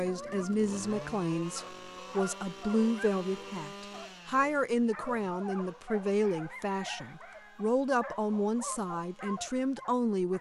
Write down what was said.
as Mrs. McLean's was a blue velvet hat, higher in the crown than the prevailing fashion, rolled up on one side and trimmed only with